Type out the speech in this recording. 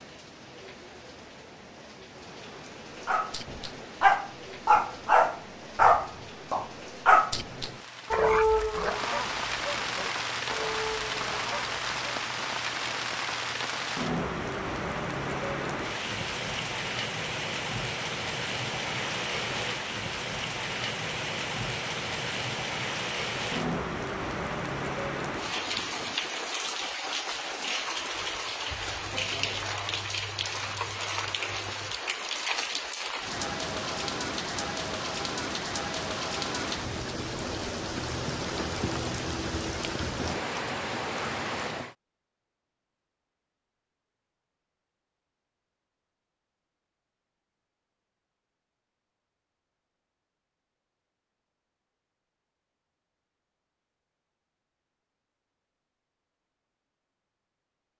(no speech)